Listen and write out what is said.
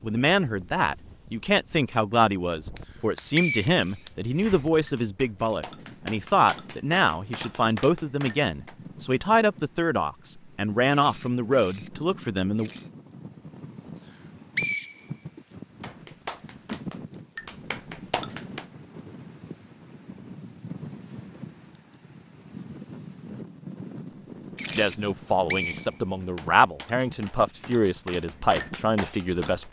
When the man heard that, you can't think how glad he was, for it seemed to him that he knew the voice of his big bullock, and he thought that now he should find both of them again. So he tied up the third ox, and ran off from the road to look for them in the... There's no following except among the rabble. Harrington puffed furiously at his pipe, trying to figure the best